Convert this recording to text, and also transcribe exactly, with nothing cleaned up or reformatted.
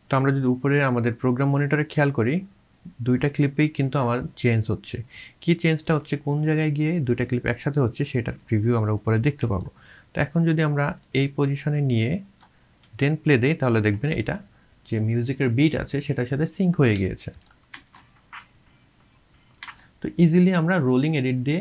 তো আমরা যদি উপরে আমাদের প্রোগ্রাম মনিটরে খেয়াল করি দুইটা ক্লিপেই কিন্তু আমার চেঞ্জ হচ্ছে। কি চেঞ্জটা হচ্ছে, কোন জায়গায় গিয়ে দুইটা ক্লিপ একসাথে হচ্ছে সেটার প্রিভিউ আমরা উপরে দেখতে পাবো। তো এখন যদি আমরা এই পজিশনে নিয়ে দেন প্লে দেই তাহলে দেখবেন এটা যে মিউজিকের বিট আছে সেটার সাথে সিঙ্ক হয়ে গিয়েছে। তো ইজিলি আমরা রোলিং এডিট দিয়ে